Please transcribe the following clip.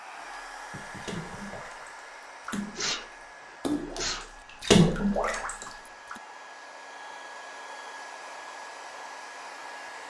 (no speech)